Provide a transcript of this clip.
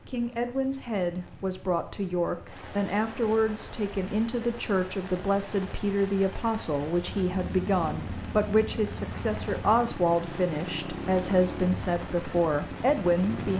King Edwin's head was brought to York, and afterwards taken into the church of the blessed Peter the Apostle, which he had begun, but which his successor Oswald finished, as has been said before. Edwin, being